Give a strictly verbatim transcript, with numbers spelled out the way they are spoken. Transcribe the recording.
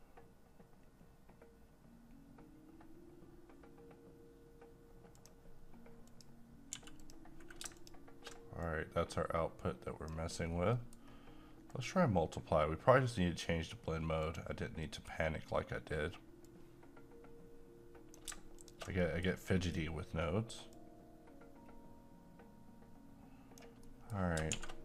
Alright, that's our output that we're messing with. Let's try multiply. We probably just need to change to blend mode. I didn't need to panic like I did. I get, I get fidgety with nodes. Alright.